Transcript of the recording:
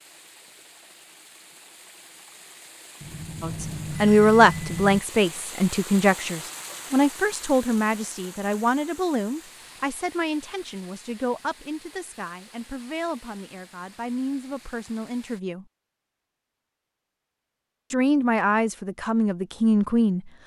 And we were left to blank space and to conjectures. When I first told Her Majesty that I wanted a balloon, I said my intention was to go up into the sky and prevail upon the air god by means of a personal interview. Strained my eyes for the coming of the king and queen,